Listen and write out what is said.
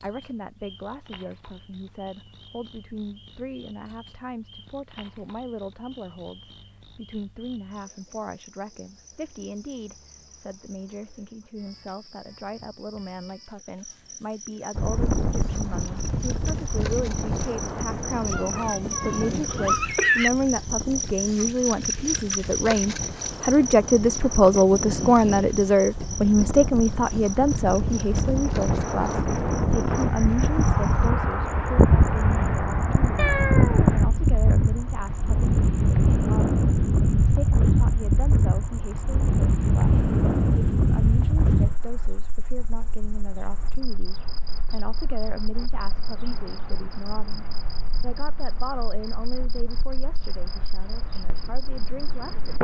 "I reckon that big glass of yours, Puffin," he said, "holds between 3 1/2 times to 4 times what my little tumbler holds. Between 3 1/2 and 4, I should reckon." "50, indeed!" said the Major, thinking to himself that a dried up little man like Puffin might be as old as Egyptian mummies. He was perfectly willing to be paid his half-crown and go home, but Major Flint, remembering that Puffin's game usually went to pieces if it rained, had rejected this proposal with the scorn that it deserved. When he mistakenly thought he had done so, he hastily refilled his glass, taking unusually stiff doses for fear of not giving him the opportunity, and altogether omitting to ask Puffin if he could take some water. When he mistakenly thought he had done so, he hastily refilled his glass, taking unusually stiff doses for fear of not getting another opportunity, and altogether omitting to ask Puffin's leave for these maraudings. "But I got that bottle in only the day before yesterday," he shouted, "and there's hardly a drink left in it."